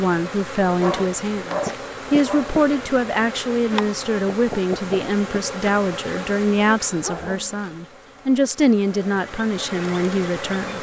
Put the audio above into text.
one who fell into his hands. He is reported to have actually administered a whipping to the Empress Dowager during the absence of her son, and Justinian did not punish him when he returned.